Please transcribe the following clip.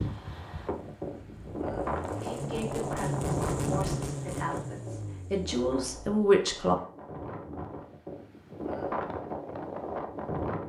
These gave the palace horses and elephants, and jewels and witchcloth.